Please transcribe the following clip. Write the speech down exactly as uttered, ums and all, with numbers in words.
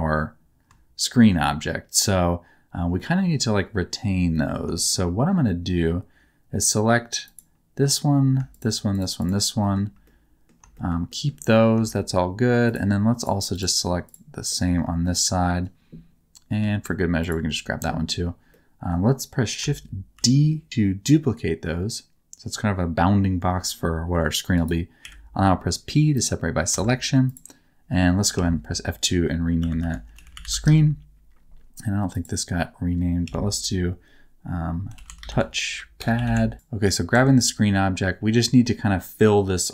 our screen object. So uh, we kind of need to like retain those. So what I'm going to do is select this one, this one, this one, this one. Um, keep those, that's all good. And then let's also just select the same on this side. And for good measure, we can just grab that one too. Uh, let's press Shift D to duplicate those. So it's kind of a bounding box for what our screen will be. I'll now press P to separate by selection. And let's go ahead and press F two and rename that screen. And I don't think this got renamed, but let's do um, touchpad. Okay, so grabbing the screen object, we just need to kind of fill this